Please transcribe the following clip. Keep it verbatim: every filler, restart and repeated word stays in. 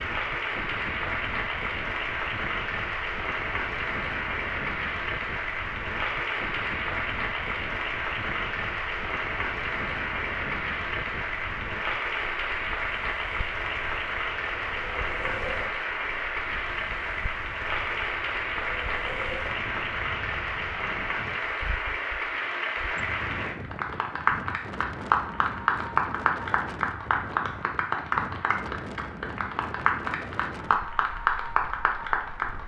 (no speech)